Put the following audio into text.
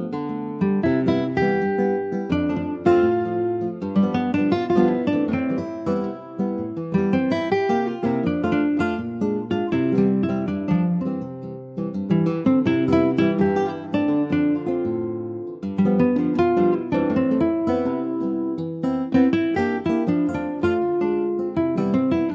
(no speech)